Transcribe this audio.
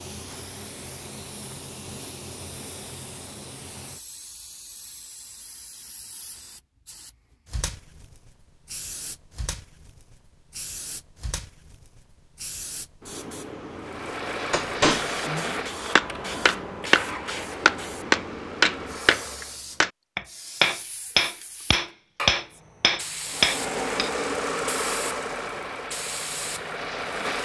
(no speech)